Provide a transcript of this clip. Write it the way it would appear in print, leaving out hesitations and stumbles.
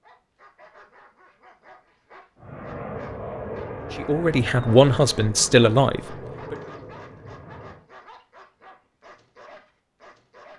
She already had one husband still alive.